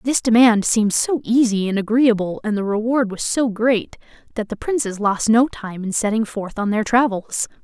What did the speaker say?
This demand seemed so easy and agreeable, and the reward was so great, that the princes lost no time in setting forth on their travels.